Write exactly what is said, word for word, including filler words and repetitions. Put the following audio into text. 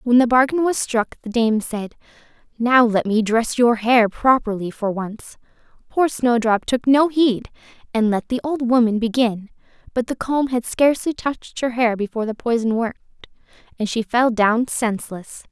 When the bargain was struck, the dame said, "Now let me dress your hair properly for once." Poor Snowdrop took no heed, and let the old woman begin. But the comb had scarcely touched her hair before the poison worked, and she fell down senseless.